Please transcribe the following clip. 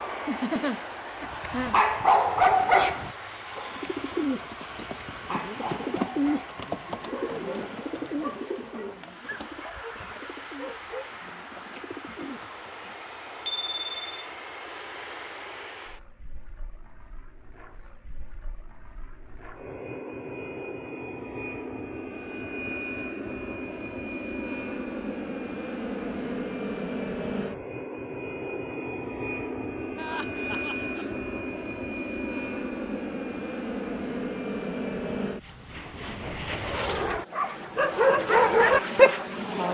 (no speech)